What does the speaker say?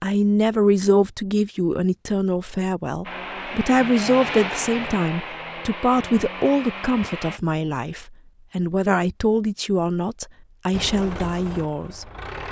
I never resolved to give you an eternal farewell, but I resolved at the same time to part with all the comfort of my life, and whether I told it you or not, I shall die yours.